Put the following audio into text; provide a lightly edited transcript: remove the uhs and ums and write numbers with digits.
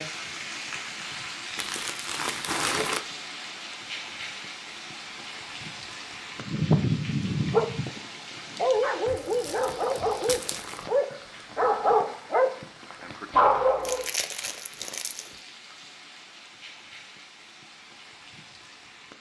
(no speech)